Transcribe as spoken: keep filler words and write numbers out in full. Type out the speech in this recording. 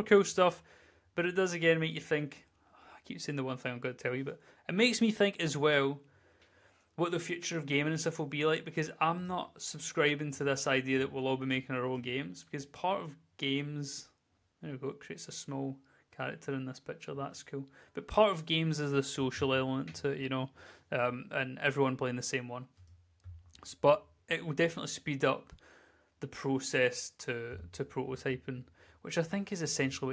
cool stuff, but it does again make you think. I keep saying the one thing I'm going to tell you, but it makes me think as well what the future of gaming and stuff will be like, because I'm not subscribing to this idea that we'll all be making our own games, because part of games, there we go, it creates a small character in this picture, that's cool, but part of games is the social element to it, you know, um, and everyone playing the same one, but it will definitely speed up the process to, to prototyping, which I think is essentially what